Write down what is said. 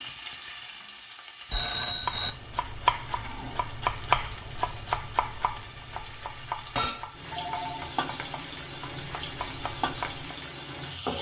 (no speech)